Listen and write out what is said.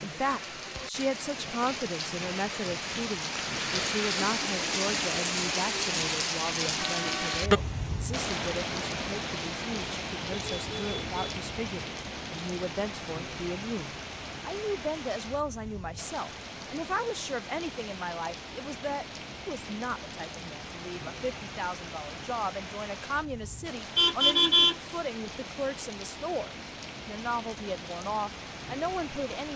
In fact, she had such confidence in her method of treating that she would not have Georgia and me vaccinated while the epidemic prevailed, insisting that if we should take the disease she could nurse us through it without disfigurement, and we would thenceforth be immune. I knew Benda as well as I knew myself, and if I was sure of anything in my life, it was that he was not the type of man to leave a $50,000 job and join a communist city on an equal footing with the clerks in the store. The novelty had worn off, and no one paid any